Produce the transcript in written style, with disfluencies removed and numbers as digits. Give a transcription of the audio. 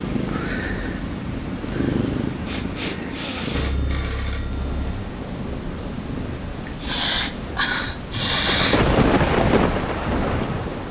(no speech)